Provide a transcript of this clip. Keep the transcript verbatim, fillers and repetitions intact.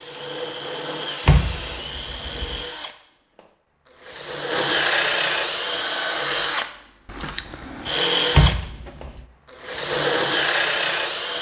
(no speech)